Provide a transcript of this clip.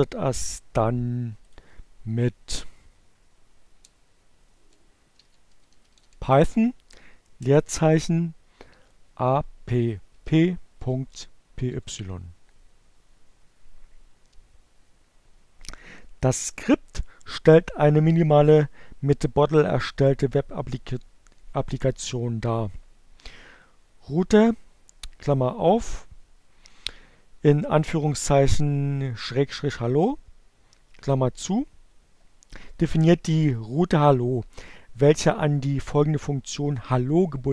es dann mit Python Leerzeichen app.py. Das Skript stellt eine minimale mit Bottle erstellte Web-Applikation dar. Route, Klammer auf, in Anführungszeichen / Hallo, Klammer zu, definiert die Route Hallo, welche an die folgende Funktion Hallo gebunden